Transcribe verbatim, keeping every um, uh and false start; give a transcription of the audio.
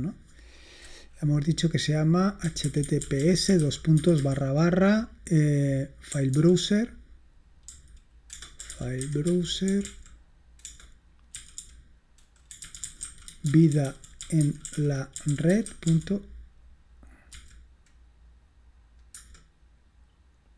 ¿no? Hemos dicho que se llama https dos puntos barra barra eh, file browser file browser vida en la red punto